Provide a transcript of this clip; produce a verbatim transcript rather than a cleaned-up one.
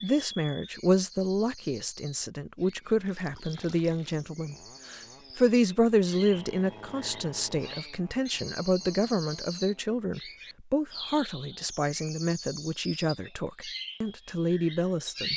This marriage was the luckiest incident which could have happened to the young gentleman, for these brothers lived in a constant state of contention about the government of their children, both heartily despising the method which each other took. And to Lady Bellaston,